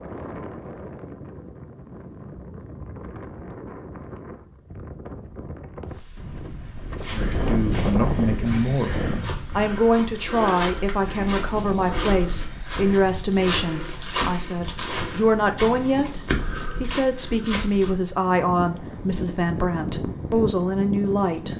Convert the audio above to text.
Do for not making more of them. I am going to try if I can recover my place in your estimation, I said. You are not going yet? He said, speaking to me with his eye on Mrs. Van Brandt. Proposal in a new light.